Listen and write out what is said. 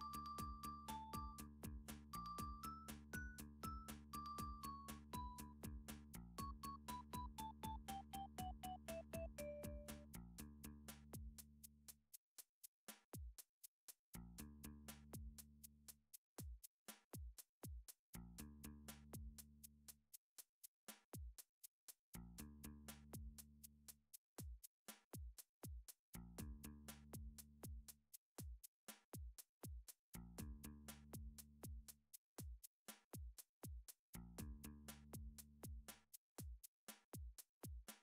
(no speech)